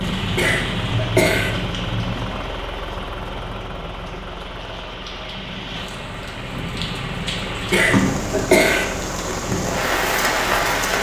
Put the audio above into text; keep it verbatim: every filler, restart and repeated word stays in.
(no speech)